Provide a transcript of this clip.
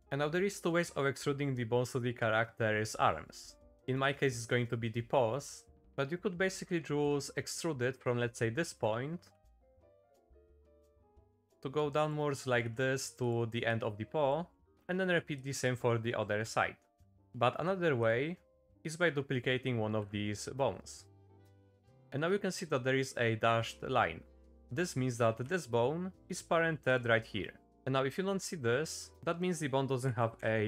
And now there is two ways of extruding the bones of the character's arms. In my case it's going to be the paws, but you could basically just extrude it from, let's say, this point to go downwards like this to the end of the paw, and then repeat the same for the other side. But another way is by duplicating one of these bones. And now you can see that there is a dashed line. This means that this bone is parented right here. And now if you don't see this, that means the bone doesn't have a